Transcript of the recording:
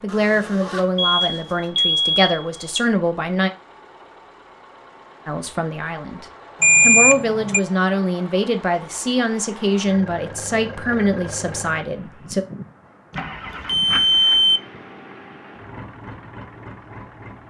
The glare from the glowing lava and the burning trees together was discernible by 9 miles from the island. Tamboro village was not only invaded by the sea on this occasion, but its site permanently subsided.